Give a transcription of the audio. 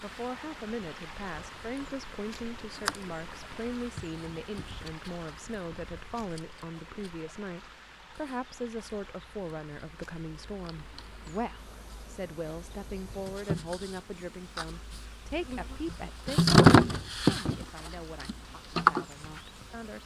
Before half a minute had passed, Frank was pointing to certain marks plainly seen in the inch and more of snow that had fallen on the previous night, perhaps as a sort of forerunner of the coming storm. "Well," said Will, stepping forward and holding up a dripping thumb, "take a peep at this. Tell me if I know what I'm talking about or not."